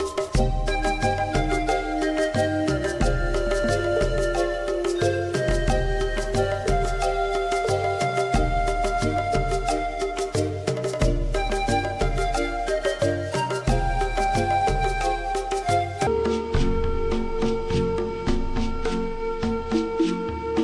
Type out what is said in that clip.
(no speech)